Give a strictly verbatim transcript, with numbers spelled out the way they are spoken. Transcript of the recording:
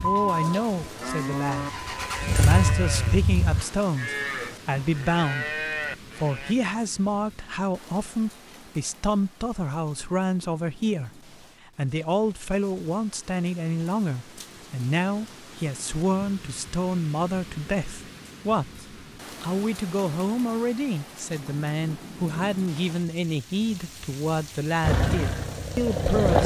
"Oh, I know," said the lad. "The master's picking up stones, I'll be bound, for he has marked how often this Tom Totherhouse runs over here, and the old fellow won't stand it any longer, and now he has sworn to stone mother to death." "What, are we to go home already?" said the man, who hadn't given any heed to what the lad did. "He'll